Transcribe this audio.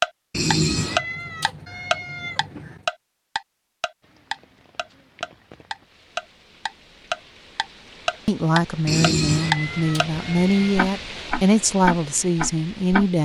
Like a married man with me about money yet, and it's liable to seize him any day.